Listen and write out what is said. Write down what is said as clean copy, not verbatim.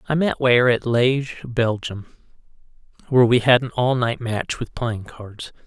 I met Ware at Liège, Belgium, where we had an all-night match with playing cards.